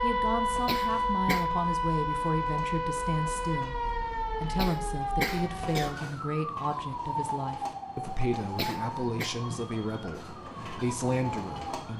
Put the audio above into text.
He had gone some half-mile upon his way before he ventured to stand still and tell himself that he had failed in the great object of his life. With Peta were the appellations of a rebel, a slanderer, a